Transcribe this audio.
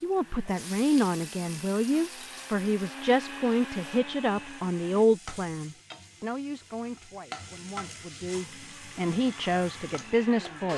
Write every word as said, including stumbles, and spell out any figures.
You won't put that rein on again, will you? For he was just going to hitch it up on the old plan. No use going twice when once would do, and he chose to get business forward.